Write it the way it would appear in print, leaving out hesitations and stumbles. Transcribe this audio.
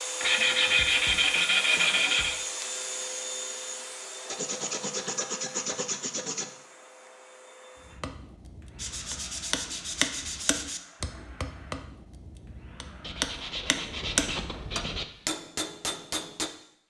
(no speech)